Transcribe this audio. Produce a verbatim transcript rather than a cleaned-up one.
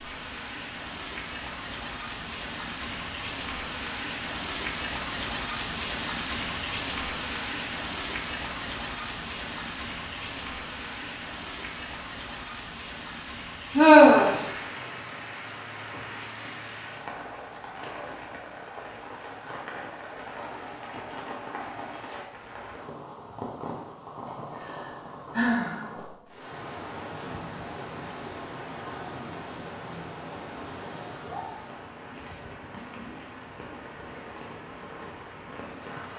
(no speech)